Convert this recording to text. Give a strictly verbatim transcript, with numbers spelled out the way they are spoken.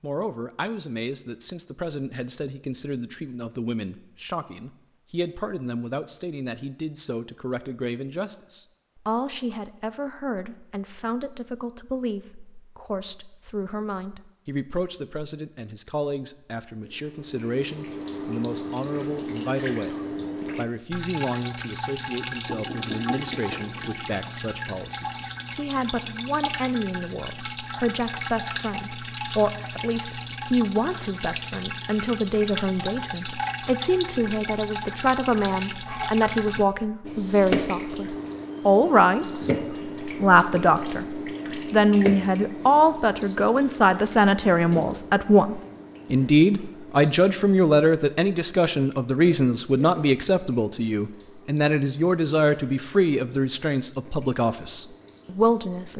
Moreover, I was amazed that since the president had said he considered the treatment of the women shocking, he had pardoned them without stating that he did so to correct a grave injustice. All she had ever heard, and found it difficult to believe, coursed through her mind. He reproached the president and his colleagues, after mature consideration, in the most honorable and vital way, by refusing longing to associate himself with an administration which backed such policies. She had but one enemy in the world, her Jack's best friend. Or, at least, he was his best friend until the days of her engagement. It seemed to her that it was the tread of a man, and that he was walking very softly. "All right," laughed the doctor. "Then we had all better go inside the sanitarium walls at once." Indeed, I judge from your letter that any discussion of the reasons would not be acceptable to you, and that it is your desire to be free of the restraints of public office. Wilderness